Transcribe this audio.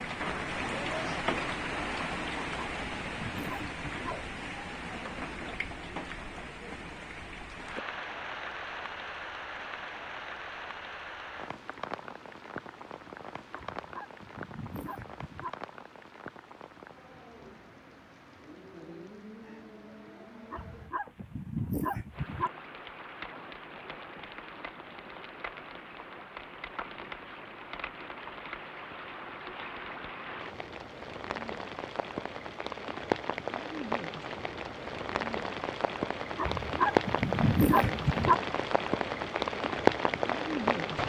(no speech)